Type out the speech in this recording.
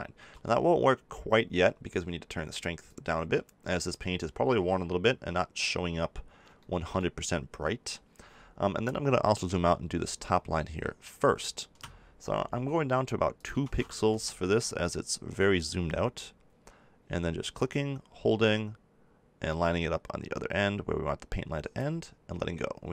Now that won't work quite yet because we need to turn the strength down a bit, as this paint is probably worn a little bit and not showing up 100% bright. And then I'm going to also zoom out and do this top line here first. So I'm going down to about 2 pixels for this, as it's very zoomed out. And then just clicking, holding, and lining it up on the other end where we want the paint line to end, and letting go.